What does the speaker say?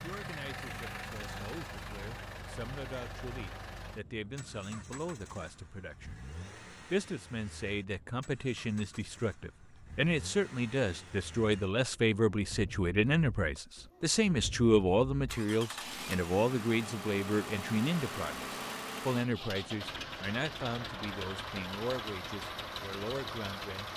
The organizers of the First Knows declare some are truly that they've been selling below the cost of production. Businessmen say that competition is destructive, and it certainly does destroy the less favorably situated enterprises. The same is true of all the materials and of all the grades of labor entering into projects. Full enterprises are not found to be those paying lower wages or lower ground rent